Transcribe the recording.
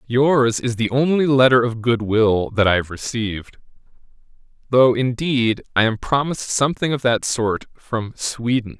Yours is the only letter of goodwill that I have received. Though, indeed, I am promised something of that sort from Sweden.